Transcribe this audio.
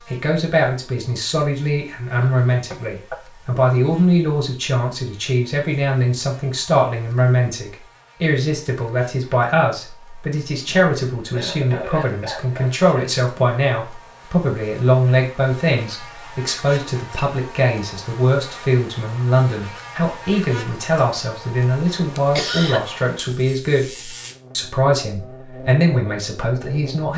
It goes about its business solidly and unromantically, and by the ordinary laws of chance it achieves every now and then something startling and romantic. Irresistible, that is, by us, but it is charitable to assume that Providence can control itself by now, probably at long leg both ends, exposed to the public gaze as the worst fieldsman in London. How eagerly we tell ourselves that in a little while all our strokes will be as good. Surprise him, and then we may suppose that he is not